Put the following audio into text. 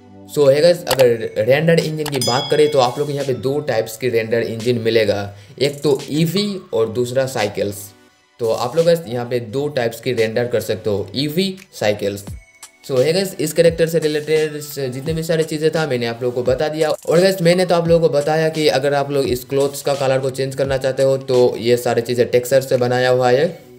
सो है गाइस, अगर render engine की बात करें तो आप लोग को यहाँ पे 2 टाइप्स के रेंडर इंजन मिलेगा, एक तो ईवी और दूसरा साइकिल्स। तो आप लोग यहाँ पे 2 टाइप्स के रेंडर कर सकते हो, ईवी साइकिल्स। सो है गाइस, इस कैरेक्टर से रिलेटेड जितने भी सारी चीज़ें था मैंने आप लोगों को बता दिया। और गाइस मैंने तो आप लोगों को बताया कि अगर आप लोग इस क्लोथ्स का कलर को चेंज करना चाहते हो तो ये सारी चीज़ें टेक्सचर से बनाया हुआ है।